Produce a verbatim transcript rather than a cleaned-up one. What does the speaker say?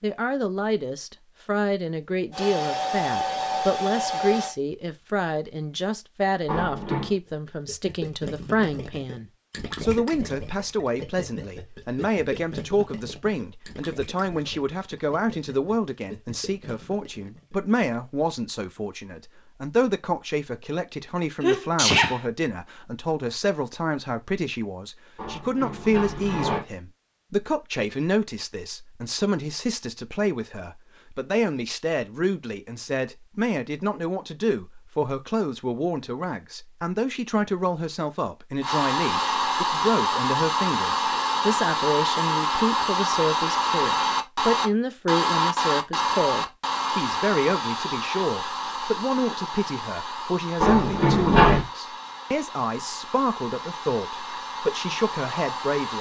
They are the lightest, fried in a great deal of fat, but less greasy if fried in just fat enough to keep them from sticking to the frying pan. So the winter passed away pleasantly, and Maia began to talk of the spring, and of the time when she would have to go out into the world again and seek her fortune. But Maia wasn't so fortunate, and though the cockchafer collected honey from the flowers for her dinner and told her several times how pretty she was, she could not feel at ease with him. The cockchafer noticed this and summoned his sisters to play with her, but they only stared rudely and said Maia did not know what to do, for her clothes were worn to rags, and though she tried to roll herself up in a dry leaf, it broke under her fingers. This operation repeat till the syrup is clear. Put in the fruit when the syrup is cold. She's very ugly, to be sure, but one ought to pity her, for she has only two legs. Maia's eyes sparkled at the thought, but she shook her head bravely.